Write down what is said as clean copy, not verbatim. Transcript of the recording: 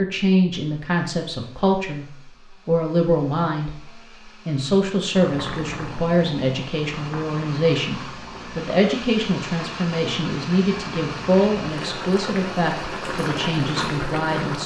change in the concepts of culture or a liberal mind and social service, which requires an educational reorganization. But the educational transformation is needed to give full and explicit effect to the changes implied in